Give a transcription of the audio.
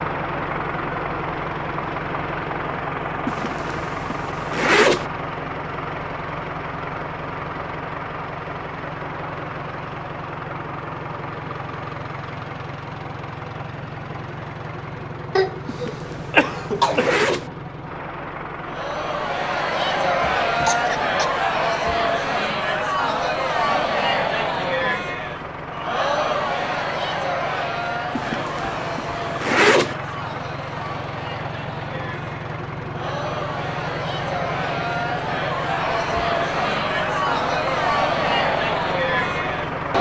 (no speech)